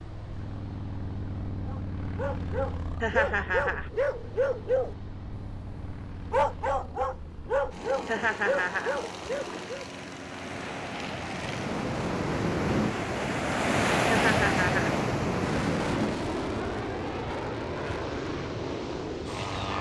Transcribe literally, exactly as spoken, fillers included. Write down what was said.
(no speech)